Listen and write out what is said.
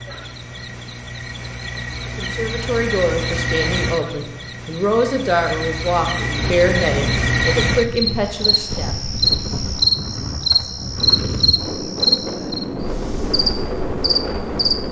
The conservatory doors were standing open, and Rosa Dartle was walking, bareheaded, with a quick, impetuous step.